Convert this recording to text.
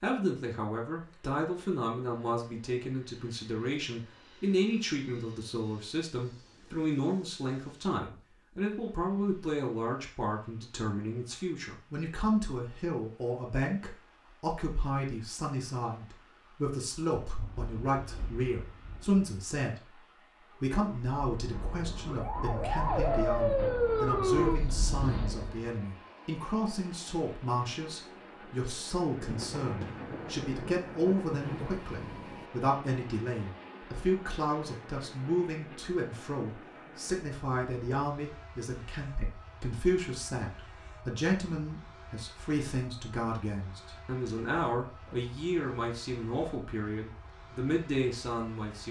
Evidently, however, tidal phenomena must be taken into consideration in any treatment of the solar system through enormous length of time, and it will probably play a large part in determining its future. When you come to a hill or a bank, occupy the sunny side, with the slope on your right rear, Sun Tzu said. We come now to the question of encamping the army and observing signs of the enemy. In crossing salt marshes, your sole concern should be to get over them quickly, without any delay. A few clouds of dust moving to and fro signify that the army is encamping. Confucius said, a gentleman has 3 things to guard against. And as an hour, a year might seem an awful period, the midday sun might seem